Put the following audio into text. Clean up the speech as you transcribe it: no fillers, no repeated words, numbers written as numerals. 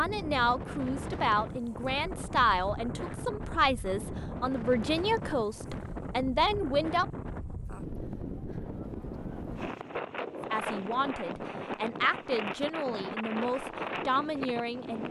Anna now cruised about in grand style and took some prizes on the Virginia coast and then went up as he wanted and acted generally in the most domineering and